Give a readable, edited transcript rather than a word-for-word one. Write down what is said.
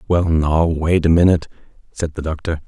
"Well, now, wait a minute," said the doctor.